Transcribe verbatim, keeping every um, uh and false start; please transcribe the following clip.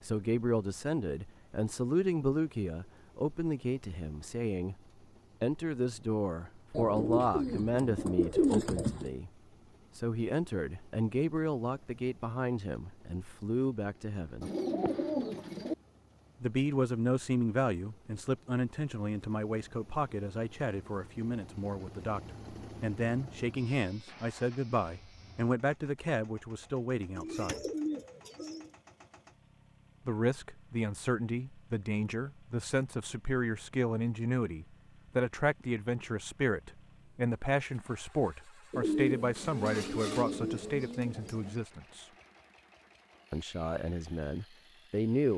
So Gabriel descended, and saluting Bulukiya, opened the gate to him, saying, Enter this door, for Allah commandeth me to open to thee. So he entered, and Gabriel locked the gate behind him, and flew back to heaven. The bead was of no seeming value, and slipped unintentionally into my waistcoat pocket as I chatted for a few minutes more with the doctor. And then, shaking hands, I said goodbye, and went back to the cab which was still waiting outside. The risk, the uncertainty, the danger, the sense of superior skill and ingenuity that attract the adventurous spirit, and the passion for sport are stated by some writers to have brought such a state of things into existence. Shah and his men, they knew